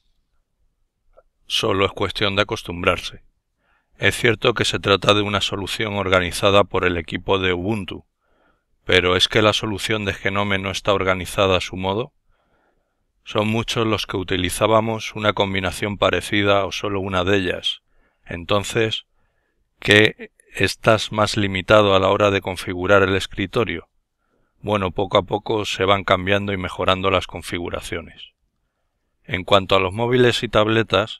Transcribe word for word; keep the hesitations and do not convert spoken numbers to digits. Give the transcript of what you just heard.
Solo es cuestión de acostumbrarse. Es cierto que se trata de una solución organizada por el equipo de Ubuntu, pero ¿es que la solución de Gnome no está organizada a su modo? Son muchos los que utilizábamos una combinación parecida o solo una de ellas. Entonces, ¿qué estás más limitado a la hora de configurar el escritorio? Bueno, poco a poco se van cambiando y mejorando las configuraciones. En cuanto a los móviles y tabletas,